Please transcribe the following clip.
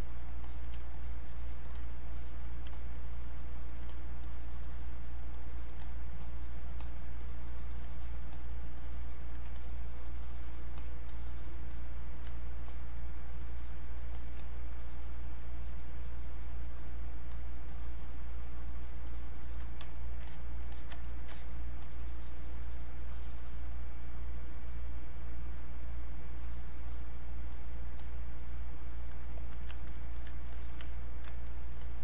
(no speech)